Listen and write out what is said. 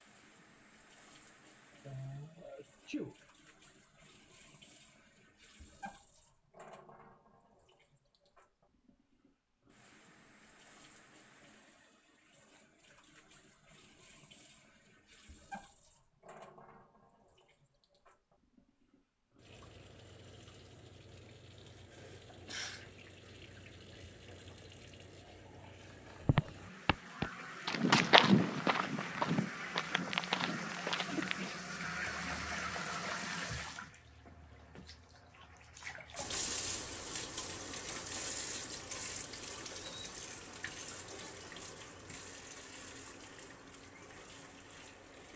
Two.